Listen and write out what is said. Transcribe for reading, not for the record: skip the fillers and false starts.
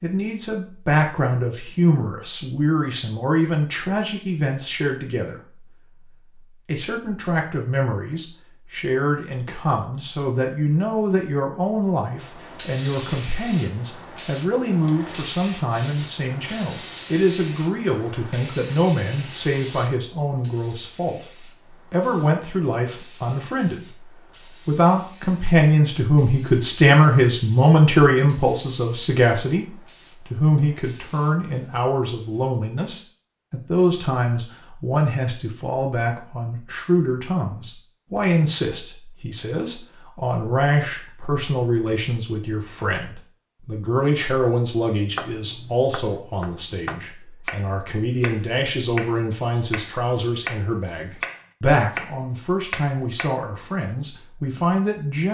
It needs a background of humorous, wearisome, or even tragic events shared together. A certain tract of memories shared in common, so that you know that your own life and your companions have really moved for some time in the same channel. It is agreeable to think that no man, save by his own gross fault, ever went through life unfriended, without companions to whom he could stammer his momentary impulses of sagacity, to whom he could turn in hours of loneliness. At those times one has to fall back on shrewder tongues. Why insist, he says, on rash personal relations with your friend? The girlish heroine's luggage is also on the stage, and our comedian dashes over and finds his trousers in her bag. Back on the first time we saw our friends, we find that